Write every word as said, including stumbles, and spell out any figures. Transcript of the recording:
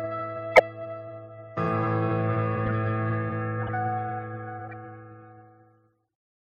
(no speech)